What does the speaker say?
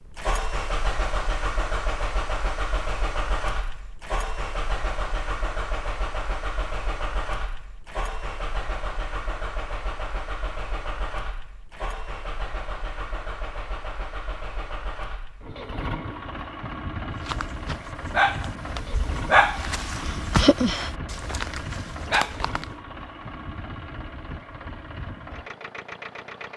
(no speech)